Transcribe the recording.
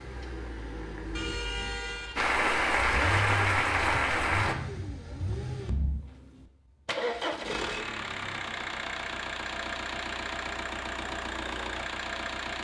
(no speech)